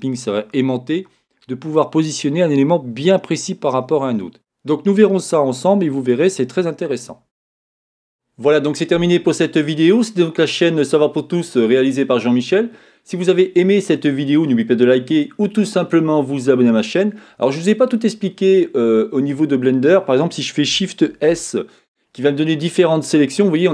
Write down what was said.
ping serait aimanté, de pouvoir positionner un élément bien précis par rapport à un autre. Donc nous verrons ça ensemble et vous verrez, c'est très intéressant. Voilà, donc c'est terminé pour cette vidéo. C'était donc la chaîne Savoir pour tous réalisée par Jean-Michel. Si vous avez aimé cette vidéo, n'oubliez pas de liker ou tout simplement vous abonner à ma chaîne. Alors je ne vous ai pas tout expliqué au niveau de Blender. Par exemple, si je fais Shift S qui va me donner différentes sélections, vous voyez,